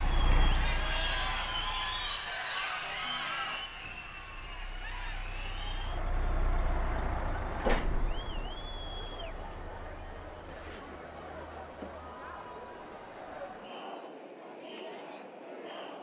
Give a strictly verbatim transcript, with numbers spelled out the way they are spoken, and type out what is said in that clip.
(no speech)